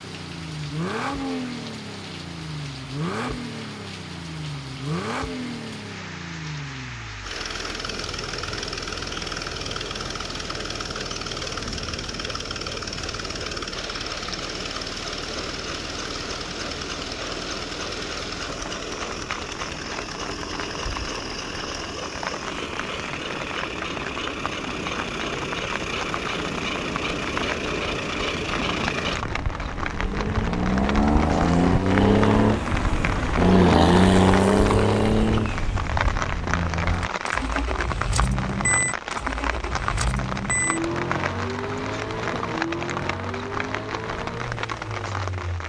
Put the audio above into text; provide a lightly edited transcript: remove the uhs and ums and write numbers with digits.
(no speech)